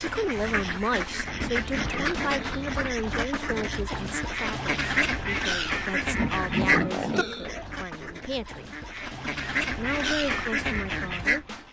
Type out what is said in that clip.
took 11 mice. They took 25 peanut butter and jelly sandwiches and 6 apples. Okay, that's all the apples they could find in the pantry. Now very close to my father,